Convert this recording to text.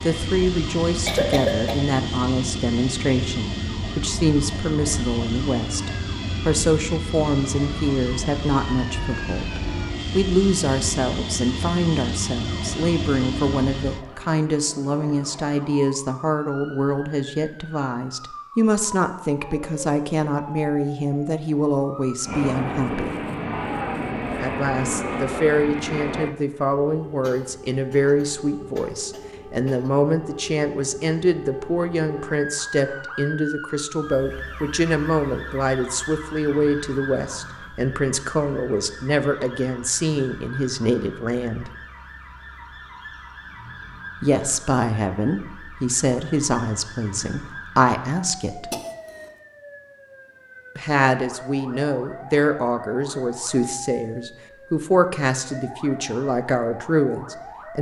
The three rejoice together in that honest demonstration, which seems permissible in the West, where social forms and fears have not much foothold. We lose ourselves and find ourselves laboring for one of the kindest, lovingest ideas the hard old world has yet devised. You must not think because I cannot marry him that he will always be unhappy. At last the fairy chanted the following words in a very sweet voice, and the moment the chant was ended, the poor young prince stepped into the crystal boat, which in a moment glided swiftly away to the west, and Prince Kono was never again seen in his native land. "Yes, by heaven," he said, his eyes blazing, "I ask it." Had, as we know, their augurs or soothsayers, who forecasted the future like our druids,